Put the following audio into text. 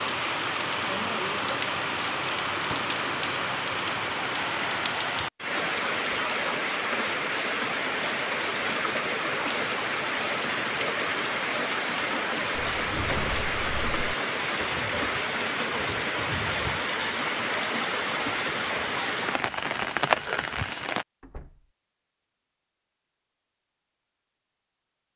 (no speech)